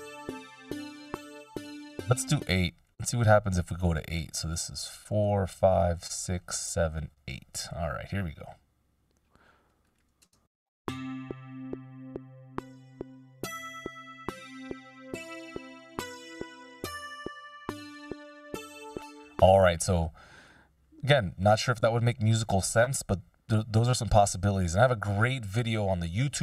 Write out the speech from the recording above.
Let's do 8. Let's see what happens if we go to 8. So this is 4, 5, 6, 7, 8. All right, here we go. All right, so again, not sure if that would make musical sense, but those are some possibilities. And I have a great video on the YouTube